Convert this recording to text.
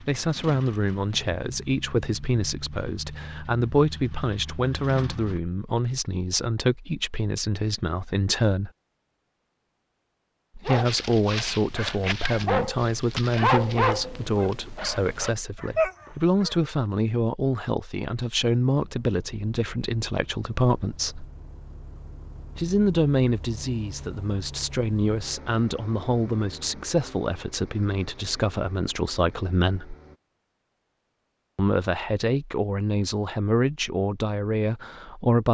They sat around the room on chairs, each with his penis exposed, and the boy to be punished went around the room on his knees and took each penis into his mouth in turn. He has always sought to form permanent ties with the men whom he has adored so excessively. He belongs to a family who are all healthy and have shown marked ability in different intellectual departments. It is in the domain of disease that the most strenuous and, on the whole, the most successful efforts have been made to discover a menstrual cycle in men. Of a headache, or a nasal hemorrhage, or diarrhea, or a